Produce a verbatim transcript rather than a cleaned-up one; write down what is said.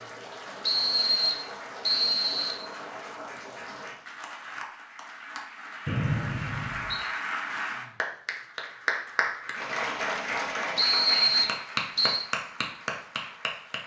(no speech)